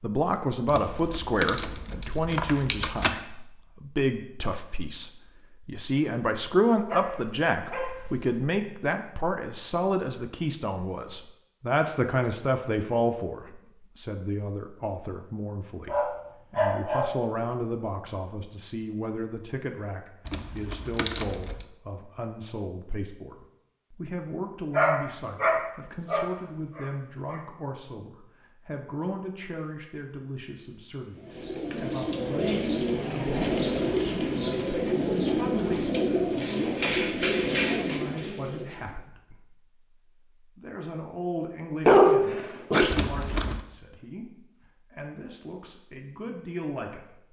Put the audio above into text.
The block was about a foot square and 22 inches high. A big, tough piece. You see, and by screwing up the jack, we could make that part as solid as the keystone was. That's the kind of stuff they fall for, said the other author mournfully. And we hustle around to the box office to see whether the ticket rack is still full of unsold pasteboard. We have worked along beside them, have consorted with them drunk or sober, have grown to cherish their delicious absurdities, have upbraided what had happened. There's an old English inn, said he, and this looks a good deal like it.